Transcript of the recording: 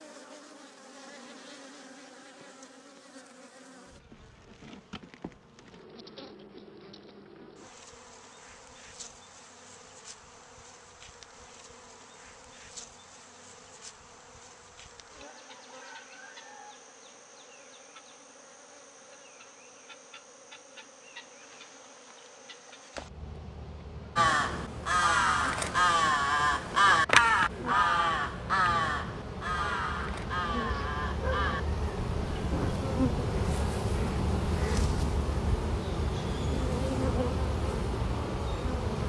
(no speech)